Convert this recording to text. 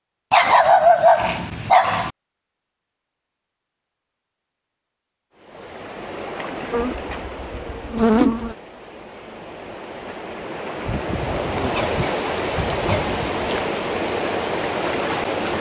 (no speech)